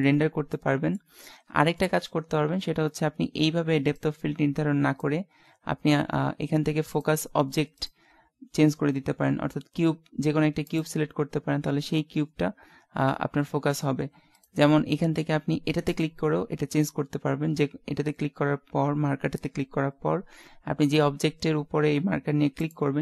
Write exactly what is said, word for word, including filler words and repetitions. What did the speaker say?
Render করতে পারবেন। আরেকটা কাজ করতে পারবেন, সেটা হচ্ছে আপনি এইভাবে ডেপথ অফ ফিল্ড নির্ধারণ না করে আপনি এখান থেকে ফোকাস অবজেক্ট চেঞ্জ করে দিতে পারেন, অর্থাৎ কিউব, যে কোনো একটা কিউব সিলেক্ট করতে পারেন, তাহলে সেই কিউবটা আপনার ফোকাস হবে। যেমন এখান থেকে আপনি এটাতে ক্লিক করেও এটা চেঞ্জ করতে পারবেন, যে এটাতে ক্লিক করার পর, মার্কারটাতে ক্লিক করার পর আপনি যে অবজেক্টের উপরে এই মার্কার নিয়ে ক্লিক করবেন